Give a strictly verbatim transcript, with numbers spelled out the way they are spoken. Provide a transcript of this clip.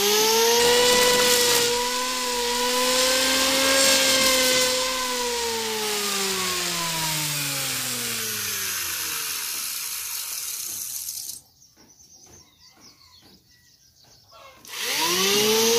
(no speech)